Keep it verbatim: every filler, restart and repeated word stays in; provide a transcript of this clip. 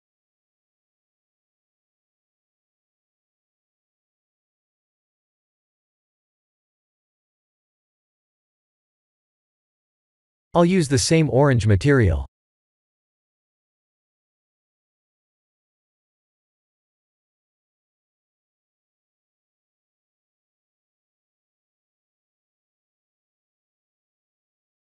I'll use the same orange material.